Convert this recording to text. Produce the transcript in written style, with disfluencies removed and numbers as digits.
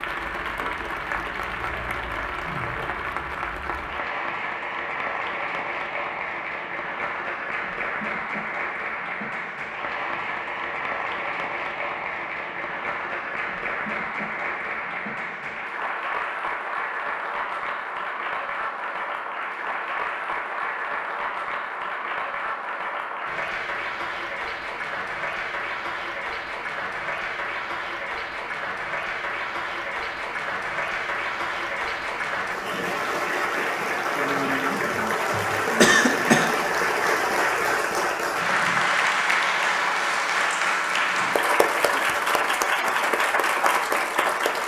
(no speech)